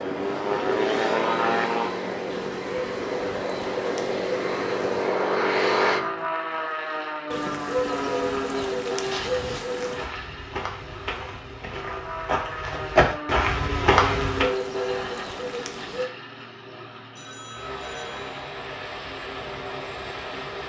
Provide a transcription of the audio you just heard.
(no speech)